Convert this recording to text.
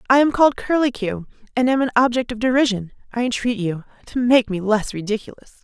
I am called Curlicue, and am an object of derision. I entreat you to make me less ridiculous.